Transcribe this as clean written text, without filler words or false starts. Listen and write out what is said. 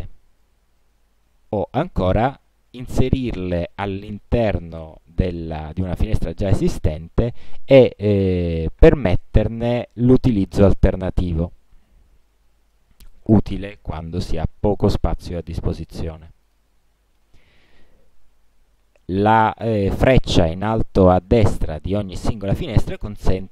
o ancora inserirle all'interno di una finestra già esistente e permetterne l'utilizzo alternativo, utile quando si ha poco spazio a disposizione. La freccia in alto a destra di ogni singola finestra consente